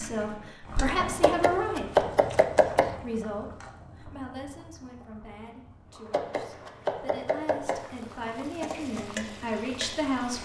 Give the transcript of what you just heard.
So perhaps they have arrived. Result, my lessons went from bad to worse. But at last, at 5 in the afternoon, I reached the house